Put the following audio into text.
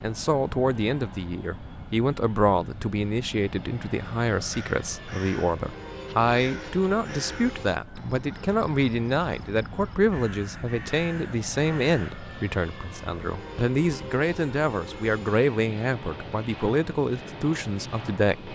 And so, toward the end of the year, he went abroad to be initiated into the higher secrets of the order. I do not dispute that, but it cannot be denied that court privileges have attained the same end, returned Prince Andrew. But in these great endeavors we are gravely hampered by the political institutions of today.